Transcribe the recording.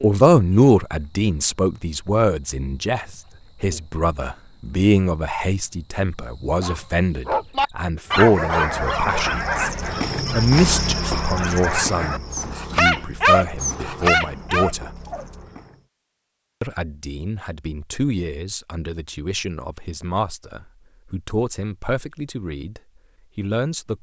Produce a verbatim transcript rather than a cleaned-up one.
Although Nur ad-Din spoke these words in jest, his brother, being of a hasty temper, was offended, and falling into a passion. "A mischief upon your sons, if you prefer him before my daughter." Nur ad-Din had been two years under the tuition of his master, who taught him perfectly to read. He learns the